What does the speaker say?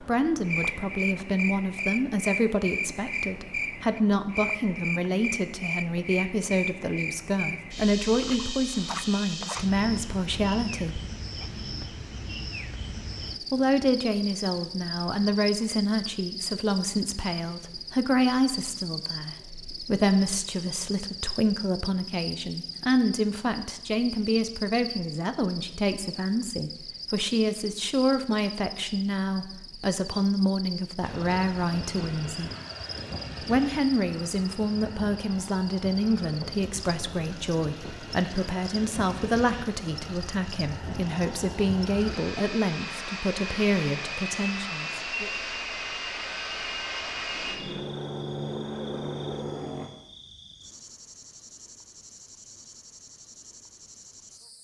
Brandon would probably have been one of them, as everybody expected, had not Buckingham related to Henry the episode of the loose girth, and adroitly poisoned his mind as to Mary's partiality. Although dear Jane is old now, and the roses in her cheeks have long since paled, her grey eyes are still there, with their mischievous little twinkle upon occasion, and, in fact, Jane can be as provoking as ever when she takes a fancy, for she is as sure of my affection now as upon the morning of that rare ride to Windsor. When Henry was informed that Perkins landed in England, he expressed great joy, and prepared himself with alacrity to attack him, in hopes of being able at length to put a period to pretensions.